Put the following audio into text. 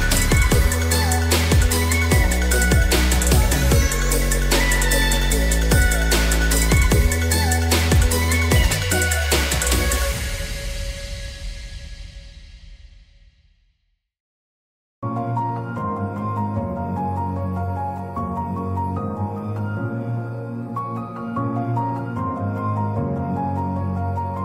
(no speech)